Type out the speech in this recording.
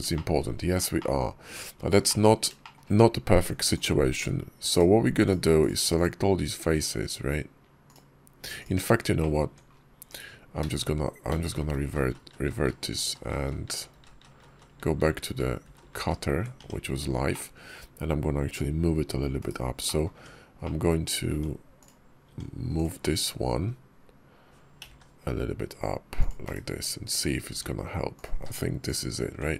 It's important. Yes, we are. But that's not the perfect situation. So what we're gonna do is select all these faces, right? In fact, you know what? I'm just gonna revert this and go back to the cutter, which was live, and I'm gonna actually move it a little bit up. So I'm going to move this one a little bit up like this and see if it's gonna help. I think this is it, right?